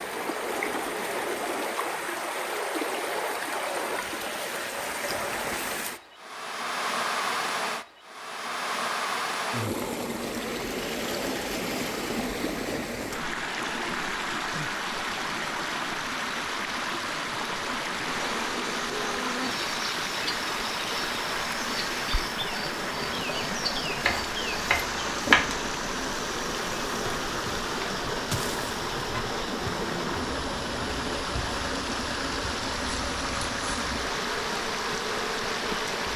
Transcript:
(no speech)